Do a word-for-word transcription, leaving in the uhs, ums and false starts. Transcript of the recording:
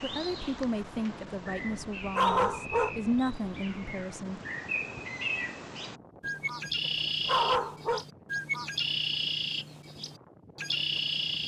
What other people may think of the rightness or wrongness is nothing in comparison.